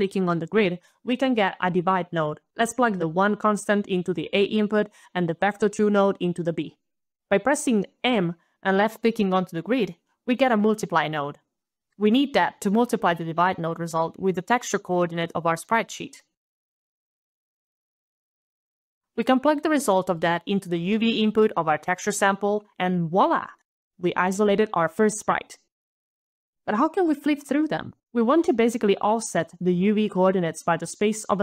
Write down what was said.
clicking on the grid, we can get a divide node. Let's plug the 1 constant into the A input and the vector2 node into the B. By pressing M and left-clicking onto the grid, we get a multiply node. We need that to multiply the divide node result with the texture coordinate of our sprite sheet. We can plug the result of that into the UV input of our texture sample, and voila! We isolated our first sprite. But how can we flip through them? We want to basically offset the UV coordinates by the space of